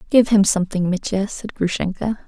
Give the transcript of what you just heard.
"Give him something, Mitya," said Grushenka.